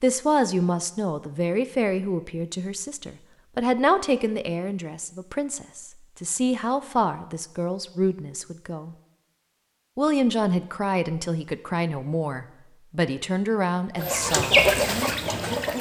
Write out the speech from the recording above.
This was, you must know, the very fairy who appeared to her sister, but had now taken the air and dress of a princess, to see how far this girl's rudeness would go. William John had cried until he could cry no more, but he turned around and sobbed.